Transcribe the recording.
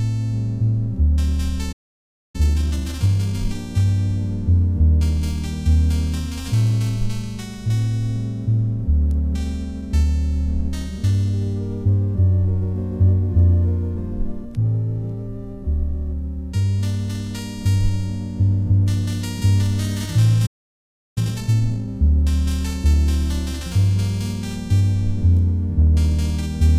(no speech)